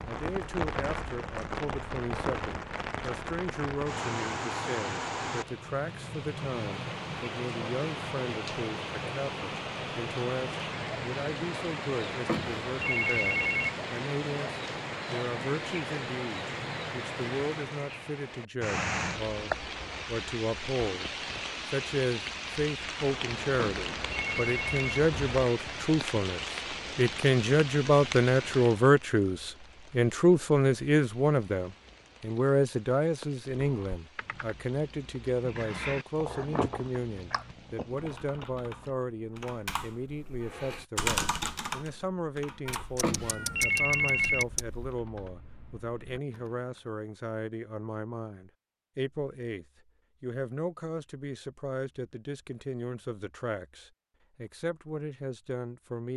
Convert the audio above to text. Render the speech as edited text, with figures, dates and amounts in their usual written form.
A day or two after October 22nd, a stranger wrote to me to say that the tracks for the town had made a young friend of his a Catholic, and to ask, would I be so good as to convert him back? And they'd answer, there are virtues indeed, which the world is not fitted to judge or to uphold, such as faith, hope, and charity, but it can judge about truthfulness. It can judge about the natural virtues, and truthfulness is one of them. And whereas the dioceses in England are connected together by so close an intercommunion that what is done by authority in one immediately affects the rest, in the summer of 1841 I found myself at Littlemore without any harass or anxiety on my mind. April 8th. You have no cause to be surprised at the discontinuance of the tracts, except what it has done for me